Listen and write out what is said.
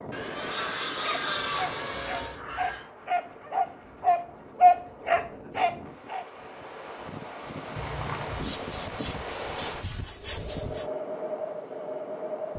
(no speech)